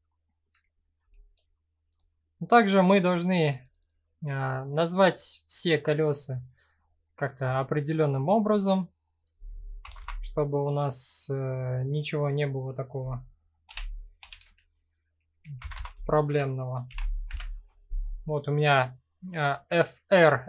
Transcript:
Также мы должны назвать все колеса как-то определенным образом, чтобы у нас ничего не было такого проблемного. Вот у меня FR